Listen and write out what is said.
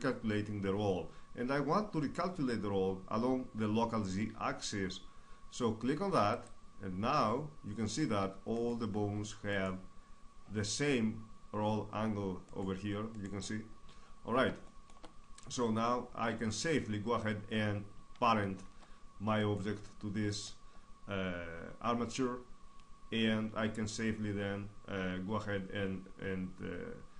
calculating the roll, and I want to recalculate the roll along the local z-axis. So click on that, and now you can see that all the bones have the same roll angle over here. You can see. Alright, so now I can safely go ahead and parent my object to this armature, and I can safely then go ahead and